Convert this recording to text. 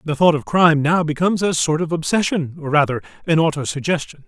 The thought of crime now becomes a sort of obsession, or rather, an autosuggestion.